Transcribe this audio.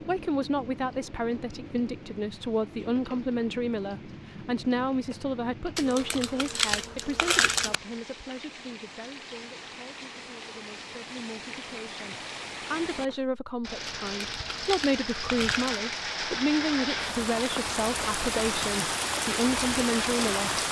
Wakem was not without this parenthetic vindictiveness towards the uncomplimentary Miller, and now Mrs. Tulliver had put the notion into his head, it presented itself to him as a pleasure to do the very thing that caused him to feel the most deadly mortification, and a pleasure of a complex kind, not made up of crude malice, but mingling with it the relish of self-approbation, the uncomplimentary Miller.